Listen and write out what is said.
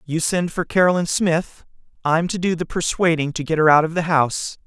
You send for Carolyn Smith. I'm to do the persuading to get her out of the house.